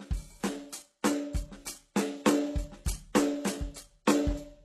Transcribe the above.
(no speech)